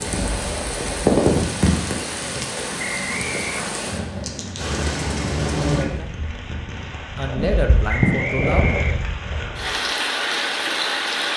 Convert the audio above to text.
And later blind photo now.